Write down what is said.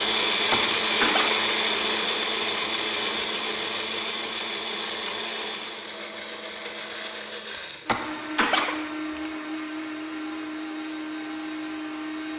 (no speech)